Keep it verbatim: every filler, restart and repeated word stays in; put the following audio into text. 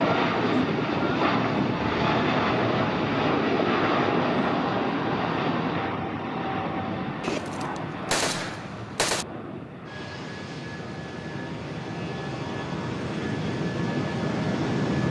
(no speech)